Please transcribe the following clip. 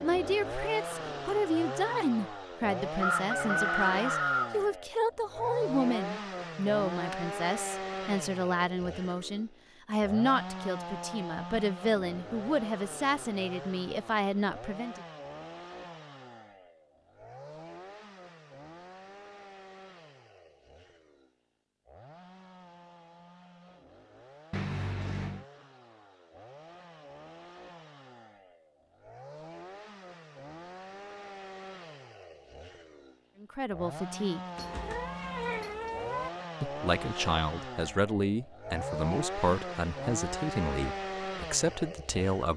My dear Prince, what have you done? Cried the princess in surprise. You have killed the holy woman. No, my princess, answered Aladdin with emotion. I have not killed Fatima, but a villain who would have assassinated me if I had not prevented it. Incredible fatigue. Like a child, has readily, and for the most part unhesitatingly, accepted the tale of